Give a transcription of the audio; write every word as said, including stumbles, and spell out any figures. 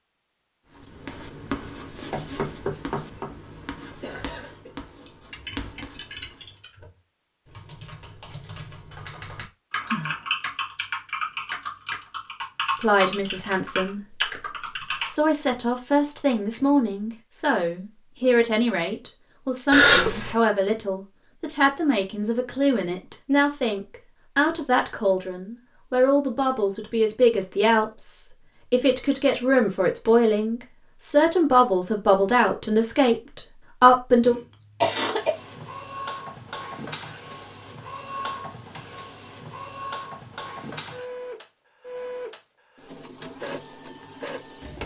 replied Missus Hanson. So I set off first thing this morning. So, here at any rate, was something, however little, that had the makings of a clue in it. Now think, out of that cauldron, where all the bubbles would be as big as the Alps, if it could get room for its boiling, certain bubbles have bubbled out and escaped, up and away.